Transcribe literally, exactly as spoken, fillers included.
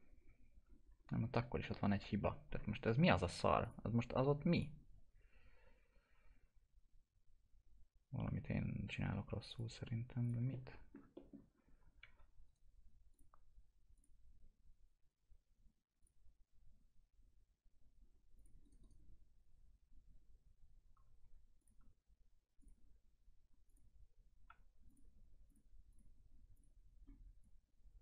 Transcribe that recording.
Ja, mutta akkor is ott van egy hiba. Tehát most ez mi az a szar? Az most az ott mi? Valamit én csinálok rosszul szerintem, de mit?